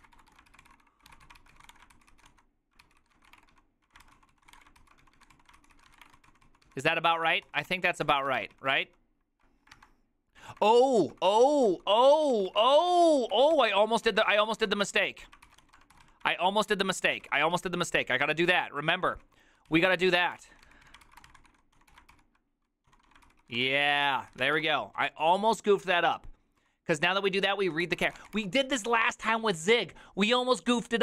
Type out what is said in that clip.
Is that about right? I think that's about right, right? Oh, I almost did the mistake. I gotta do that. Remember, we gotta do that. Yeah, there we go. I almost goofed that up. Because now that we do that, we read the character. We did this last time with Zig. We almost goofed it up.